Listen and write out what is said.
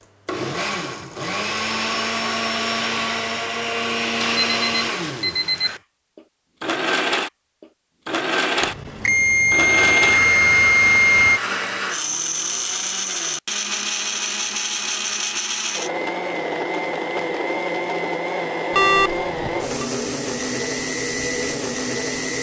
(no speech)